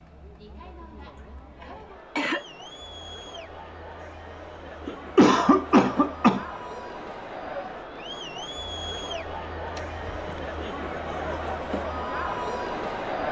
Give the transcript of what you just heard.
(no speech)